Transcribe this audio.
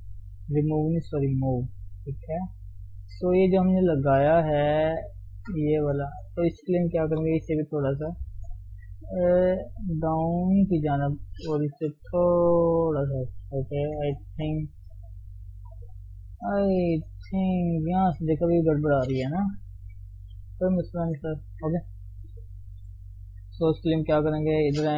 Remove, ठीक है। सो ये जो हमने लगाया है ये वाला, तो इसके लिए क्या करेंगे, इसे भी थोड़ा सा डाउन की जानब और इसे थोड़ा सा, ओके। आई थिंक यहाँ से देखो भी गड़बड़ आ रही है ना, कोई मसला नहीं सर, ओके। सो इसके लिए क्या करेंगे, इधर